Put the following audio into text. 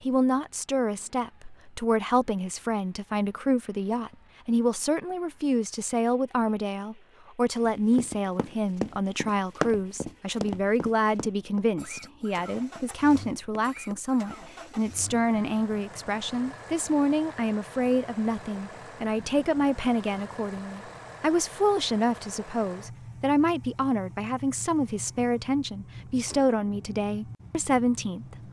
He will not stir a step toward helping his friend to find a crew for the yacht, and he will certainly refuse to sail with Armadale or to let me sail with him on the trial cruise. I shall be very glad to be convinced," he added, his countenance relaxing somewhat in its stern and angry expression. "This morning I am afraid of nothing, and I take up my pen again accordingly. I was foolish enough to suppose that I might be honored by having some of his spare attention bestowed on me today. 17th.